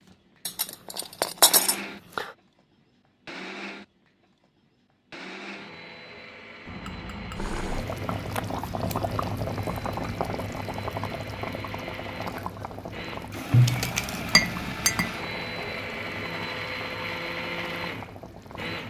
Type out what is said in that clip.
(no speech)